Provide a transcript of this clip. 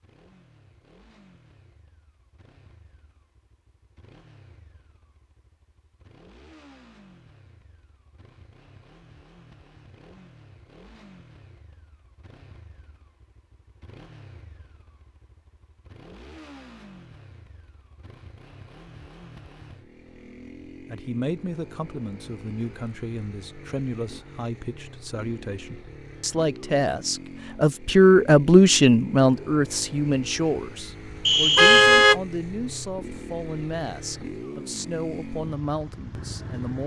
And he made me the compliments of the new country in this tremulous, high-pitched salutation. Like task of pure ablution round Earth's human shores, or gazing on the new soft fallen mask of snow upon the mountains and the